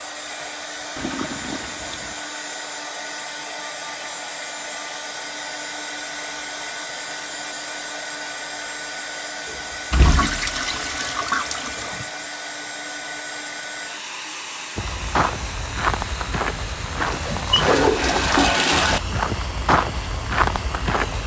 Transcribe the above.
(no speech)